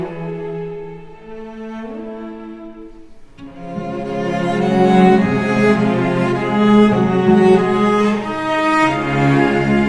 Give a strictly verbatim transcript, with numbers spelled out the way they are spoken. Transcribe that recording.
(no speech)